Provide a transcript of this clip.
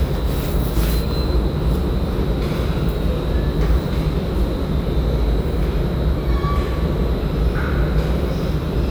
(no speech)